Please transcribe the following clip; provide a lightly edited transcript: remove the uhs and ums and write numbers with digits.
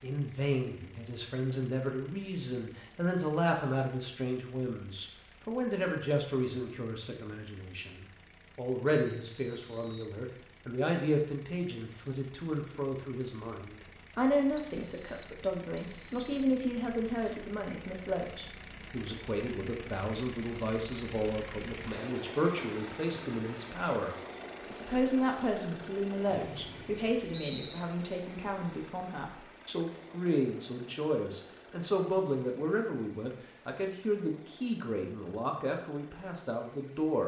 In vain did his friends endeavor to reason, and then to laugh him out of his strange whims, for when did ever just reason cure a sick imagination? Already his fears were on the alert, and the idea of contagion flitted to and fro through his mind. "I know nothing," said Cuthbert doggedly, "not even if you have inherited the money of Miss Loach." He was acquainted with 1,000 little vices of all our public men, which virtually placed them in his power. "Supposing that person was Selina Loach, who hated Amelia for having taken Caranby from her." So free and so joyous, and so bubbling that wherever we went I could hear the key grate in the lock after we passed out of the door.